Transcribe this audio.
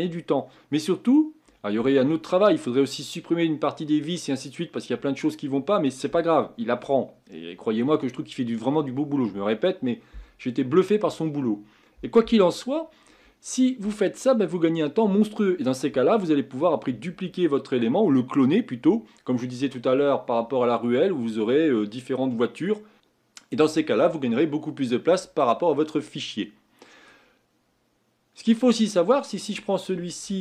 du temps. Mais surtout, il y aurait un autre travail, il faudrait aussi supprimer une partie des vis et ainsi de suite, parce qu'il y a plein de choses qui ne vont pas, mais c'est pas grave, il apprend. Et croyez-moi que je trouve qu'il fait vraiment du beau boulot, je me répète, mais j'ai été bluffé par son boulot. Et quoi qu'il en soit, si vous faites ça, vous gagnez un temps monstrueux. Et dans ces cas-là, vous allez pouvoir après dupliquer votre élément, ou le cloner plutôt, comme je vous disais tout à l'heure par rapport à la ruelle, où vous aurez différentes voitures. Et dans ces cas-là, vous gagnerez beaucoup plus de place par rapport à votre fichier. Ce qu'il faut aussi savoir, c'est si je prends celui-ci,